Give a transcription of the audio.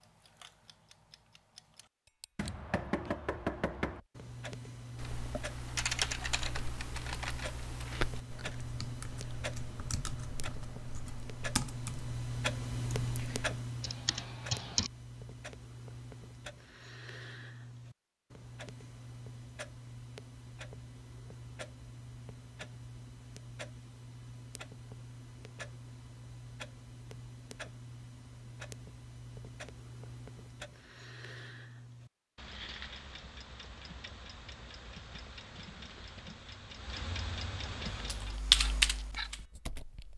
(no speech)